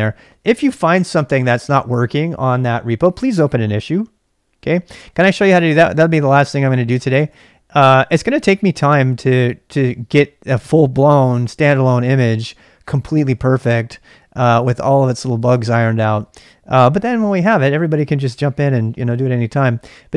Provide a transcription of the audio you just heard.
there. If you find something that's not working on that repo, please open an issue. Okay. Can I show you how to do that? That'll be the last thing I'm going to do today. It's going to take me time to get a full-blown standalone image completely perfect with all of its little bugs ironed out. But then when we have it, everybody can just jump in and do it anytime. But